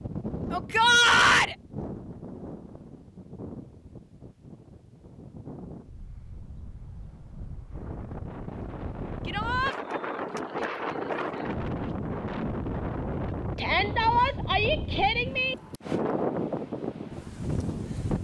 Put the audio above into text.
Oh, God! Get off! 10 dollars? Are you kidding me?